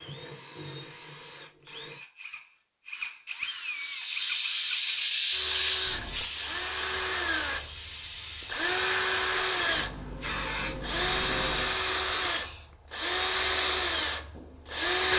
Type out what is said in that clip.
(no speech)